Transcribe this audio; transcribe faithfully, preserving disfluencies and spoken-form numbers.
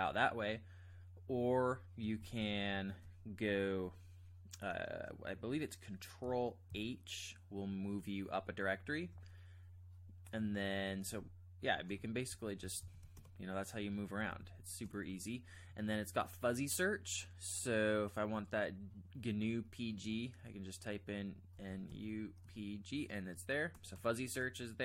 out that way, or you can go, uh, I believe it's Control H will move you up a directory. And then, so yeah, you can basically just, you know, that's how you move around. It's super easy. And then it's got fuzzy search. So if I want that G N U P G, I can just type in N U P G and it's there. So fuzzy search is there.